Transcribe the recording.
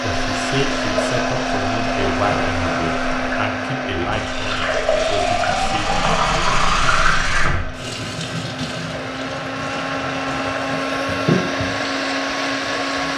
She said she set up for him a while ago and keep a light on so he can see